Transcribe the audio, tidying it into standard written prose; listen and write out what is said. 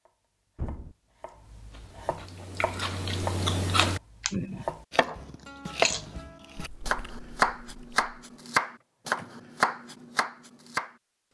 (no speech)